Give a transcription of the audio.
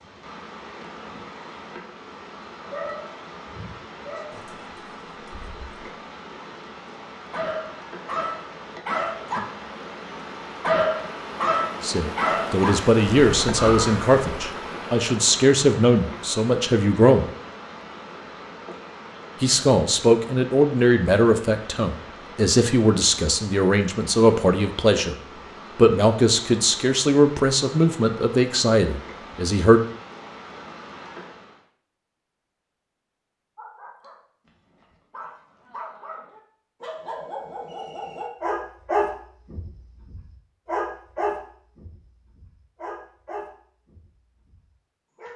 Though it is but a year since I was in Carthage, I should scarce have known you, so much have you grown. Giscon spoke in an ordinary matter-of-fact tone, as if he were discussing the arrangements of a party of pleasure, but Malchus could scarcely repress a movement of anxiety as he heard.